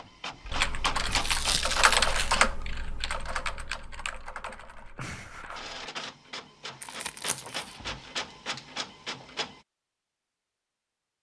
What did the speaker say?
(no speech)